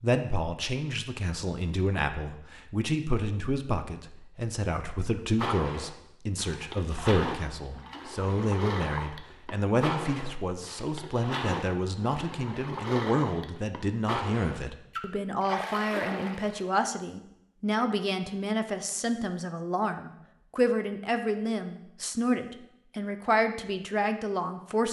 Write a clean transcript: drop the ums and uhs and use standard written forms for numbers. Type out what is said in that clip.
Then Paul changed the castle into an apple, which he put into his pocket, and set out with the 2 girls in search of the 3rd castle. So they were married, and the wedding feast was so splendid that there was not a kingdom in the world that did not hear of it. Who had been all fire and impetuosity, now began to manifest symptoms of alarm, quivered in every limb, snorted, and required to be dragged along forcibly